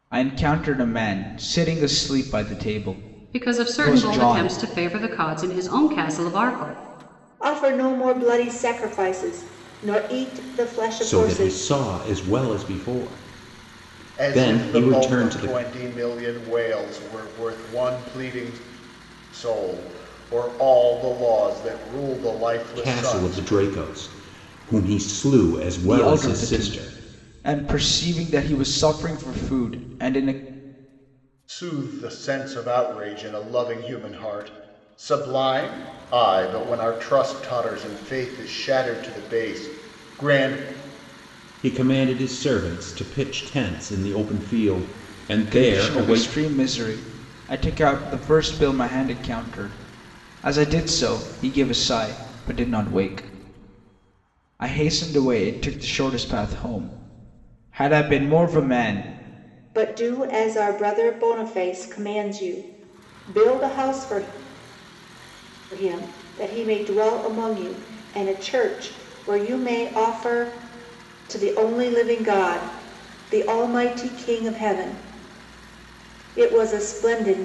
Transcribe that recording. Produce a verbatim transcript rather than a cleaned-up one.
I encountered a man sitting asleep by the table. Because of certain bold attempts to favor the gods in his own castle of Arkle. Offer no more bloody sacrifices, nor eat the flesh of so horses. So that he saw as well as before. As then if the he returned to the twenty million whales were worth one pleading soul, or all the laws that rule the lifeless castle sons. Of the Dracos, whom he slew as well as his sister. And perceiving that he was suffering for food, and in a soothe the sense of outrage in a loving human heart. Sublime? Aye, but when our trust totters and faith is shattered to the base, grand... He commanded his servants to pitch tents in the open field, and there await extreme misery. I took out the first bill my hand encountered. As I did so, he gave a sigh, but did not wake. I hastened away and took the shortest path home. Had I been more of a man... But do as our brother Boniface commands you. Build a house for him, that he may dwell among you, and a church where you may offer to the only living God, the Almighty King of heaven. It was a splendid